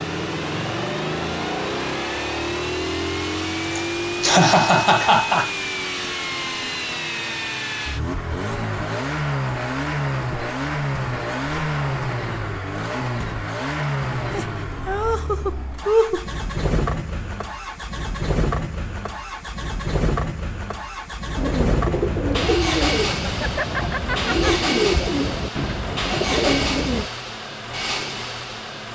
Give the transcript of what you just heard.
(no speech)